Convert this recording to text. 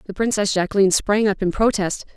The Princess Jacqueline sprang up in protest.